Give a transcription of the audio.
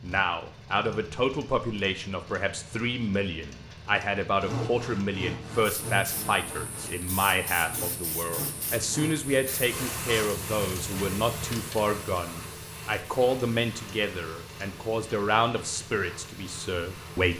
Now, out of a total population of perhaps 3 million, I had about 250,000 first-class fighters in my half of the world. As soon as we had taken care of those who were not too far gone, I called the men together and caused a round of spirits to be served. Wait